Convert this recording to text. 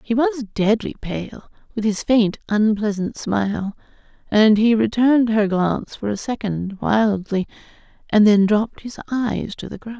He was deadly pale, with his faint, unpleasant smile, and he returned her glance for a second wildly, and then dropped his eyes to the ground.